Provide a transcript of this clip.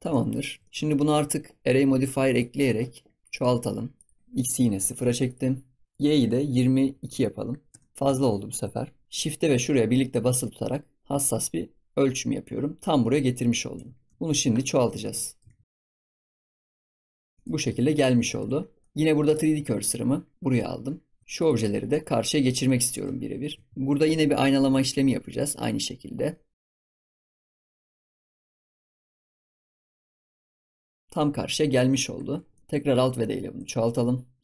Tamamdır. Şimdi bunu artık array modifier ekleyerek çoğaltalım. X'i yine 0'a çektim. Y'yi de 22 yapalım. Fazla oldu bu sefer. Shift'e ve şuraya birlikte basılı tutarak hassas bir ölçüm yapıyorum. Tam buraya getirmiş oldum. Bunu şimdi çoğaltacağız. Bu şekilde gelmiş oldu. Yine burada 3D cursor'ımı buraya aldım. Şu objeleri de karşıya geçirmek istiyorum birebir. Burada yine bir aynalama işlemi yapacağız aynı şekilde. Tam karşıya gelmiş oldu. Tekrar Alt ve D ile bunu çoğaltalım.